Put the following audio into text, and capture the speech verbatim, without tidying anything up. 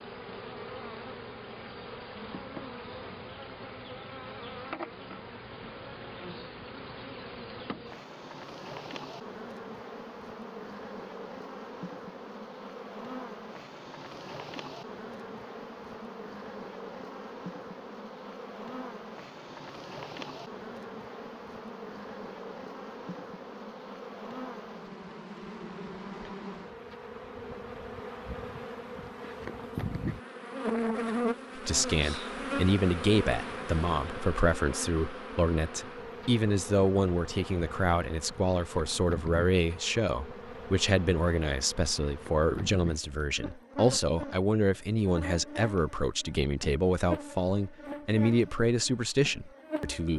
To scan, and even to gape at, the mob for preference through lorgnette, even as though one were taking the crowd and its squalor for a sort of rare show, which had been organized specially for a gentleman's diversion. Also, I wonder if anyone has ever approached a gaming table without falling an immediate prey to superstition, or to lose